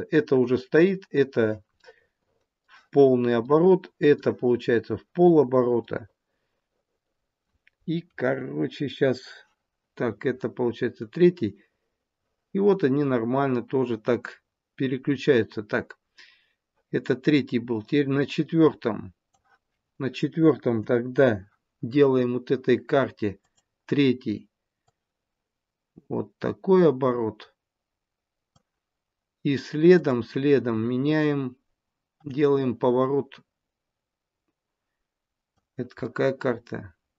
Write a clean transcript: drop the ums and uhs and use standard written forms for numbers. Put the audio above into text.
Это уже стоит, это в полный оборот, это получается в полоборота. И, короче, сейчас, так, это получается третий. И вот они нормально тоже так переключаются. Так, это третий был. Теперь на четвертом. На четвертом тогда делаем вот этой карте третий. Вот такой оборот. И следом меняем, делаем поворот. Это какая карта?